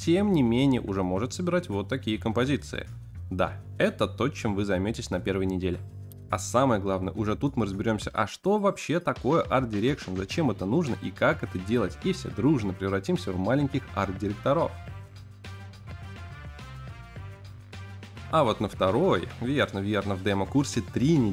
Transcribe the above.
тем не менее уже может собирать вот такие композиции. Да, это то, чем вы займетесь на первой неделе. А самое главное, уже тут мы разберемся, а что вообще такое Art Direction, зачем это нужно и как это делать, и все дружно превратимся в маленьких арт-директоров. А вот на второй, верно, в демо-курсе 3 недели